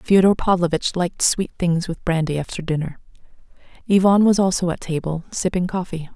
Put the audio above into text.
Fyodor Pavlovitch liked sweet things with brandy after dinner. Ivan was also at table, sipping coffee.